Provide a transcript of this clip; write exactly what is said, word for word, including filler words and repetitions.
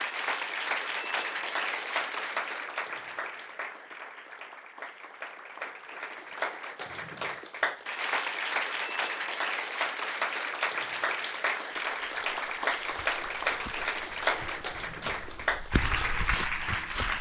(no speech)